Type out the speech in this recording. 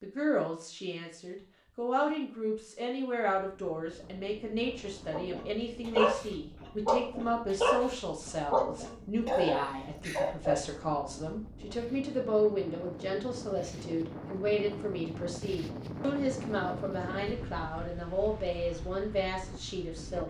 "The girls," she answered, "go out in groups anywhere out of doors and make a nature study of anything they see. We take them up as social cells, nuclei, I think the professor calls them." She took me to the bow window with gentle solicitude and waited for me to proceed. The moon has come out from behind a cloud and the whole bay is one vast sheet of silk.